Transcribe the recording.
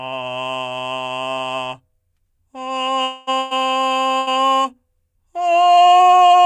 (no speech)